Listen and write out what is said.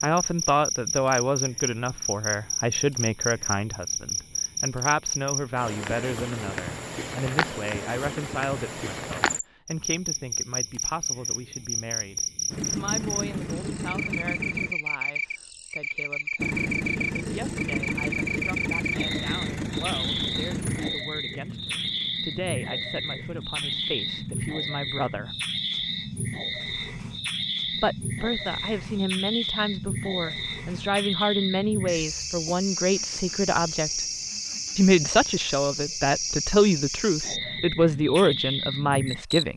I often thought that though I wasn't good enough for her, I should make her a kind husband, and perhaps know her value better than another, and in this way I reconciled it to myself, and came to think it might be possible that we should be married. If my boy in the golden South Americans was alive, said Caleb tentatively. If yesterday I had struck that man down in a blow, and dared to breathe a word against him, today I'd set my foot upon his face if he was my brother. But, Bertha, I have seen him many times before, and striving hard in many ways for one great sacred object. She made such a show of it that, to tell you the truth, it was the origin of my misgiving.